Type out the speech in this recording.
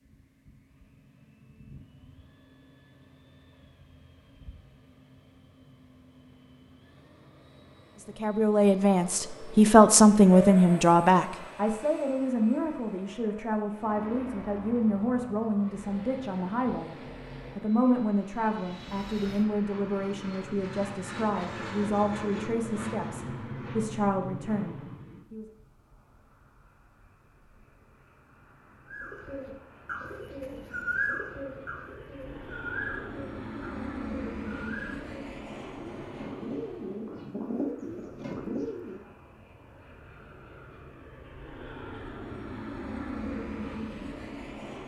As the cabriolet advanced, he felt something within him draw back. I say that it is a miracle that you should have traveled 5 leagues without you and your horse rolling into some ditch on the highway. At the moment when the traveler, after the inward deliberation which we have just described, resolved to retrace his steps, this child returned.